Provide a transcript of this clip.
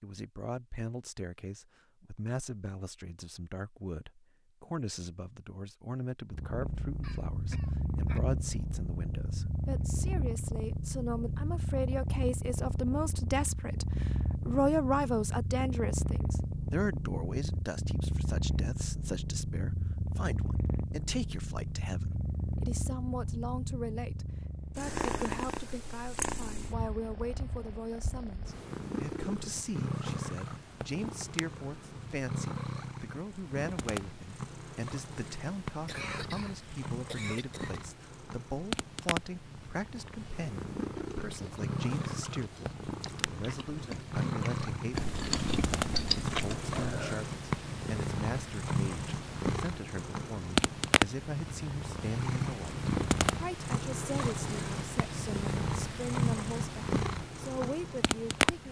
It was a broad paneled staircase with massive balustrades of some dark wood, cornices above the doors ornamented with carved fruit and flowers, and broad seats in the windows. But seriously, Sir Norman, I'm afraid your case is of the most desperate. Royal rivals are dangerous things. There are doorways and dust heaps for such deaths and such despair. Find one, and take your flight to heaven. It is somewhat long to relate, but it will help to beguile the time while we are waiting for the royal summons. I have come to see, she said, James Steerforth's Fancy, the girl who ran away with him, and is the town talk of the commonest people of her native place, the bold, flaunting, practiced companion of persons like James Steerforth, the resolute and unrelenting hatred, its cold stern sharpness, and its master of age, presented her before me, as if I had seen her standing in the light. Quite at your service now, said Sir Norman, springing on horseback. So away with you quickly.